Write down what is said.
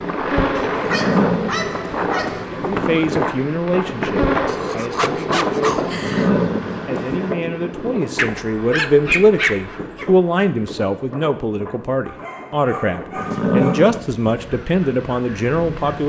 Every phase of human relationship had its individual conflict, as any man of the 20th century would have been politically, who aligned himself with no political party, autocrat, and just as much depended upon the general population